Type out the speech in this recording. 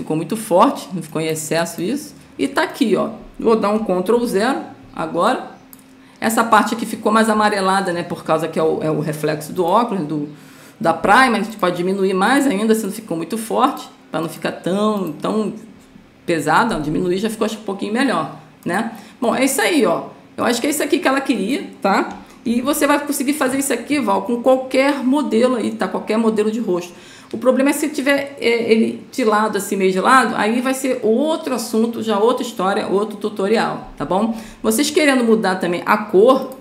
ficou muito forte, não ficou em excesso isso. E tá aqui, ó. Vou dar um Ctrl 0 agora. Essa parte aqui ficou mais amarelada, né? Por causa que é o reflexo do óculos, da praia, mas a gente pode diminuir mais ainda se não ficou muito forte, para não ficar tão pesado. Diminuir já ficou acho, um pouquinho melhor, né? Bom, é isso aí, ó. Eu acho que é isso aqui que ela queria, tá? E você vai conseguir fazer isso aqui, Val, com qualquer modelo aí, tá? Qualquer modelo de rosto. O problema é se tiver ele de lado, assim, meio de lado, aí vai ser outro assunto, já outra história, outro tutorial, tá bom? Vocês querendo mudar também a cor,